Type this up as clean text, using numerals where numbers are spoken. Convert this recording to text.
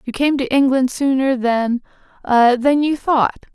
You came to England sooner than you thought.